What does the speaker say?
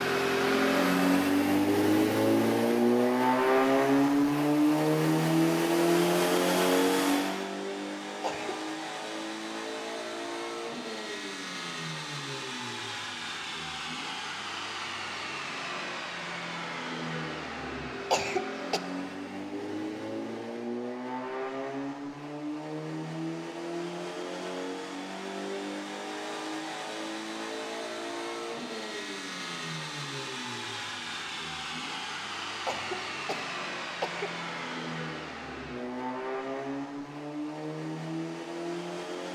(no speech)